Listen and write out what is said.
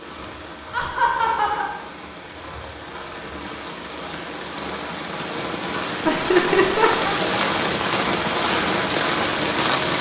(no speech)